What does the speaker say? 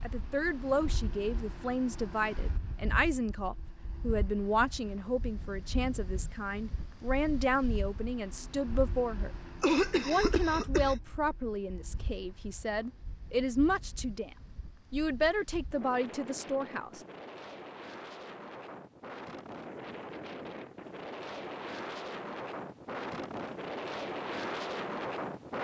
At the third blow she gave the flames divided, and Eisenkopf, who had been watching and hoping for a chance of this kind, ran down the opening and stood before her. "One cannot wail properly in this cave," he said. "It is much too damp. You had better take the body to the storehouse."